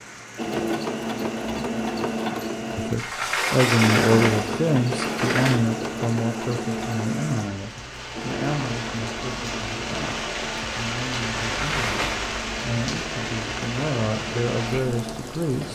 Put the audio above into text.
As in the order of things, the elements are more perfect than the animals. The animal is more perfect than the God. And there are various degrees